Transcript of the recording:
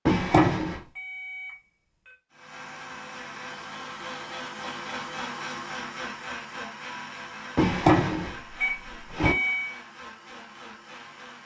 (no speech)